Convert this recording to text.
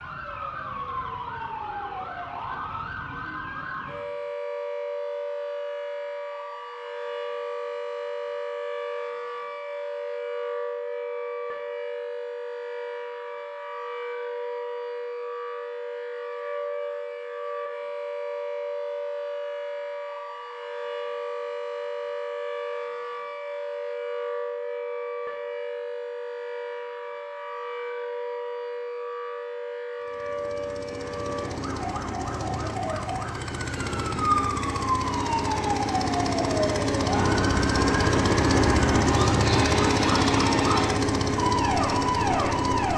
(no speech)